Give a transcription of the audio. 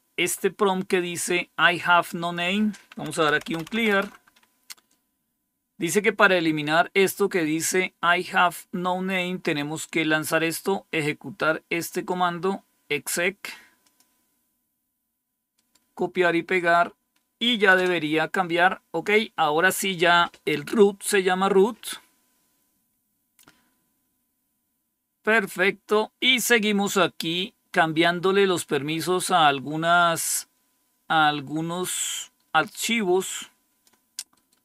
este prompt que dice I have no name. Vamos a dar aquí un clear. Dice que para eliminar esto que dice I have no name tenemos que lanzar esto, ejecutar este comando exec, copiar y pegar y ya debería cambiar. Ok, ahora sí ya el root se llama root. Perfecto, y seguimos aquí cambiándole los permisos a algunos archivos.